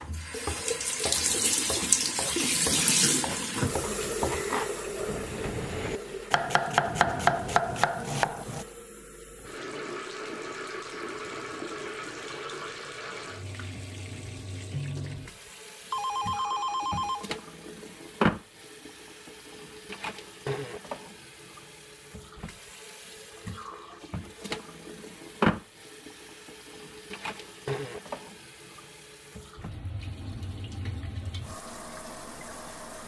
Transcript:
(no speech)